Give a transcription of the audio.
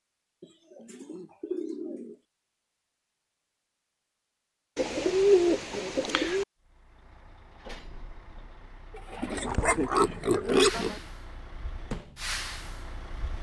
(no speech)